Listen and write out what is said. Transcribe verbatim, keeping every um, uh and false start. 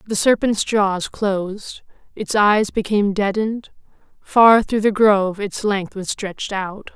The serpent's jaws closed, its eyes became deadened. Far through the grove its length was stretched out.